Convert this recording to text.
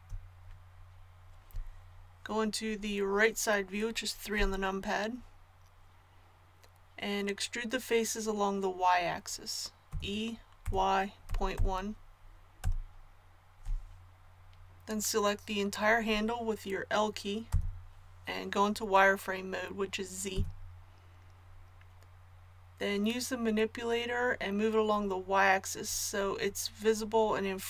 Go into the right side view, which is 3 on the numpad, and extrude the faces along the y-axis. E, Y, 0.1. Then select the entire handle with your L key and go into wireframe mode, which is Z. Then use the manipulator and move it along the y-axis so it's visible and in